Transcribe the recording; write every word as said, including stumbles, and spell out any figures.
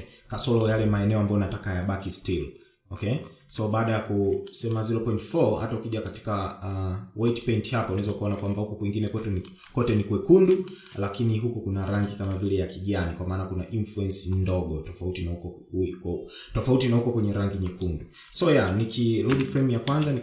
kasoro yale maeneo ambayo nataka yabaki still. Okay? So baada ya kusema zero point four, hata ukija katika uh, weight paint hapo unaweza kuona kwamba huko kwingine kote ni kote ni kwekundu, lakini huko kuna rangi kama vile ya kijani, kwa maana kuna influence ndogo tofauti na huko huko tofauti na huko kwenye rangi nyekundu. So yeah, nikirudi frame ya kwanza